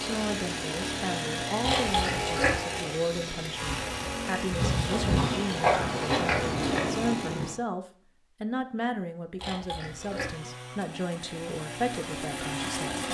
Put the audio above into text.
Small adventures, family, all the little adventures of reward and punishment, happiness and misery being to concern for himself, and not mattering what becomes of any substance, not joined to or affected with that consciousness.